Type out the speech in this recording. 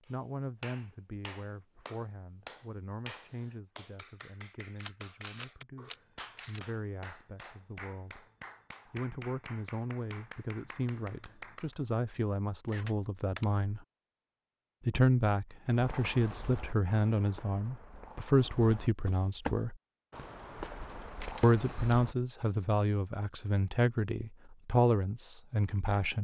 Not one of them could be aware beforehand what enormous changes the death of any given individual may produce in the very aspect of the world. He went to work in his own way because it seemed right, just as I feel I must lay hold of that mine. They turned back, and after she had slipped her hand on his arm, the first words he pronounced were, "Words it pronounces have the value of acts of integrity, tolerance, and compassion.